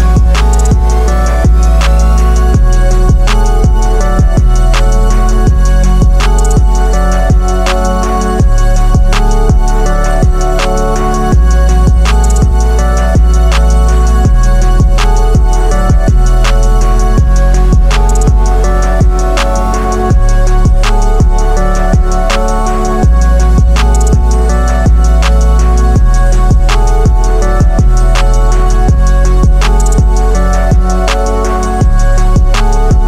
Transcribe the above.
(no speech)